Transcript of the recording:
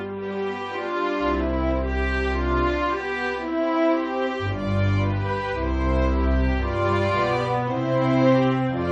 (no speech)